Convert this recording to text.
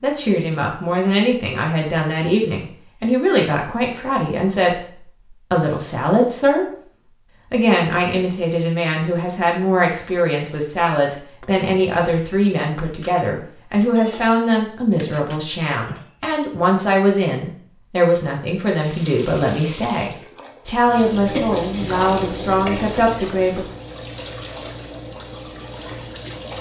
That cheered him up more than anything I had done that evening, and he really got quite fratty and said, "A little salad, sir?" Again, I imitated a man who has had more experience with salads than any other 3 men put together, and who has found them a miserable sham. And once I was in, there was nothing for them to do but let me stay. Tally of my soul, loud and strong, kept up the grave